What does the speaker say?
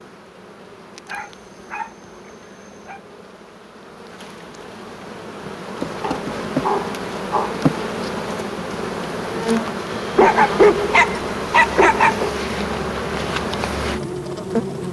(no speech)